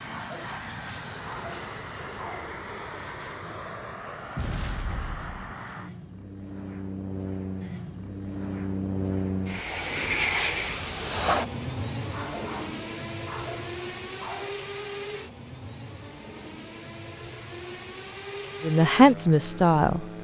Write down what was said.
In the handsomest style,